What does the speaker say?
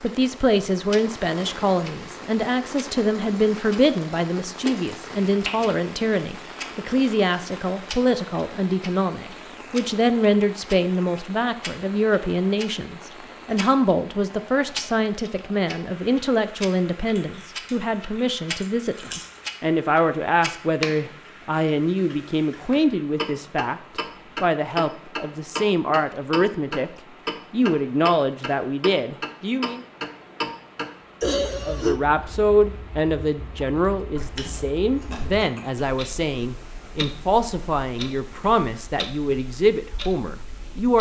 But these places were in Spanish colonies, and access to them had been forbidden by the mischievous and intolerant tyranny, ecclesiastical, political, and economic, which then rendered Spain the most backward of European nations, and Humboldt was the first scientific man of intellectual independence who had permission to visit them. And if I were to ask whether I and you became acquainted with this fact by the help of the same art of arithmetic, you would acknowledge that we did. Do you mean of the rhapsode and of the general is the same? Then, as I was saying, in falsifying your promise that you would exhibit Homer, you are